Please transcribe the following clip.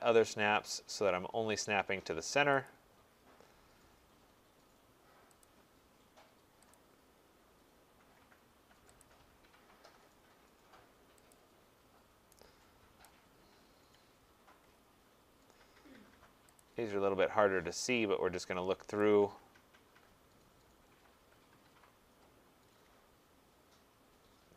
other snaps so that I'm only snapping to the center. These are a little bit harder to see, but we're just going to look through.